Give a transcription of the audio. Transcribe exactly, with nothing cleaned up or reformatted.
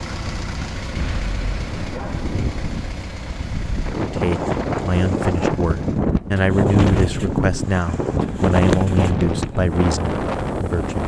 Take my unfinished work, and I renew this request now, when I am only induced by reason and virtue.